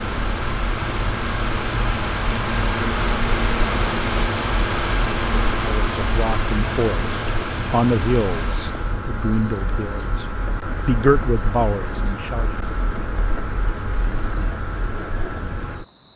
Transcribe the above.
Rock and forest, on the hills, the Greendold Hills, begirt with bowers and shouting.